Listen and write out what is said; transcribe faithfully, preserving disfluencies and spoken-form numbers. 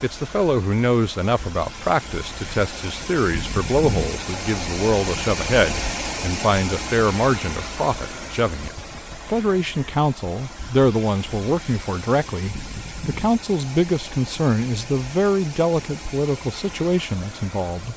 It's the fellow who knows enough about practice to test his theories for blowholes that gives the world a shove ahead and finds a fair margin of profit shoving it. Federation Council, they're the ones we're working for directly. The Council's biggest concern is the very delicate political situation that's involved.